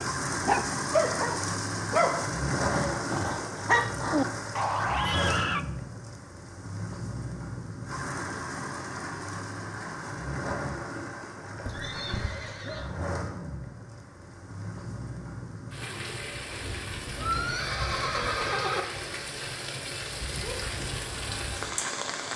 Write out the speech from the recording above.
(no speech)